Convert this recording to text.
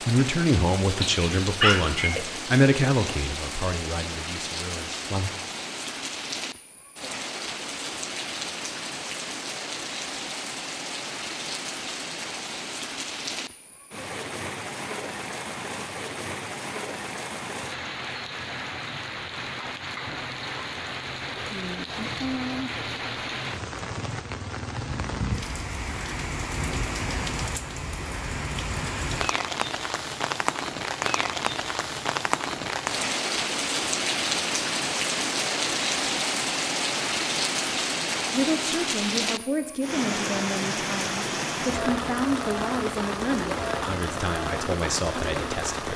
On returning home with the children before luncheon, I met a cavalcade of our party riding to DC ruins. Little children who have words given unto them many times, but confound the wise and the learned. 100th time I told myself that I detested them.